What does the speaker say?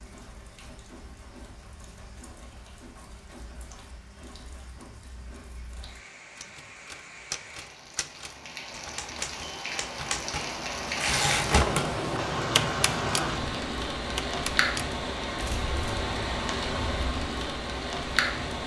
(no speech)